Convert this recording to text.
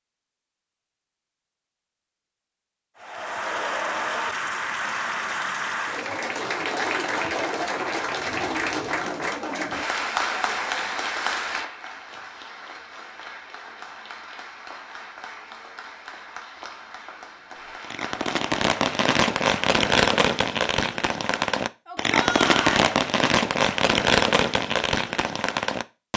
Oh God!